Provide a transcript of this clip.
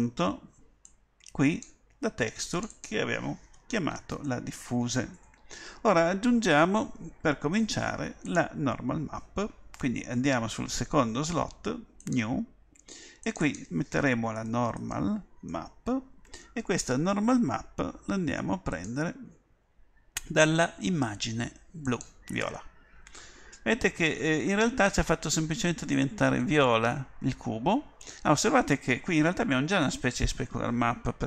qui la texture che abbiamo chiamato la diffuse. Ora aggiungiamo per cominciare la normal map, quindi andiamo sul secondo slot, new, e qui metteremo la normal map e questa normal map la andiamo a prendere dalla immagine blu, viola. Vedete che in realtà ci ha fatto semplicemente diventare viola il cubo. Osservate che qui in realtà abbiamo già una specie di specular map,